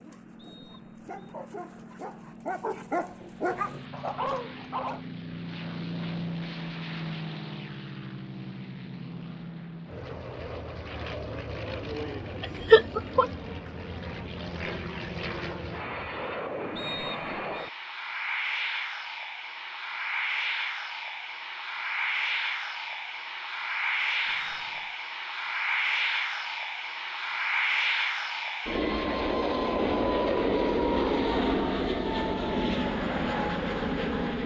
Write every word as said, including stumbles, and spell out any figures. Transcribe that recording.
(no speech)